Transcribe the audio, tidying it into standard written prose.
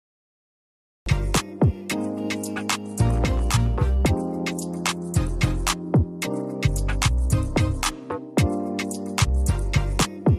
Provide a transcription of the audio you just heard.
(no speech)